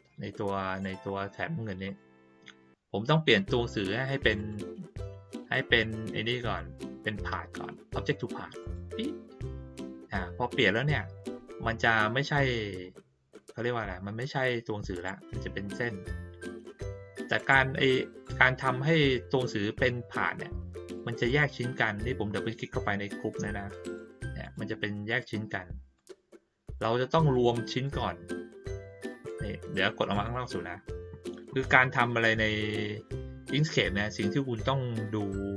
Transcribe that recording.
ในตัวแถบเงินนี้ผมต้องเปลี่ยนตัวสื่อให้เป็นไอ้นี่ก่อนเป็นพาธก่อน object to path พอเปลี่ยนแล้วเนี่ยมันจะไม่ใช่เขาเรียกว่าอะไรมันไม่ใช่ตัวหนังสือละมันจะเป็นเส้นแต่การทำให้ตัวหนังสือเป็นผ่านเนี่ยมันจะแยกชิ้นกันนี่ผมเดี๋ยวไปคลิกเข้าไปในกลุ่มนะเนี่ยมันจะเป็นแยกชิ้นกันเราจะต้องรวมชิ้นก่อนนี่เดี๋ยวกดออกมาข้างนอกสุดนะคือการทำอะไรใน Inkscape เนี่ยสิ่งที่คุณต้องดู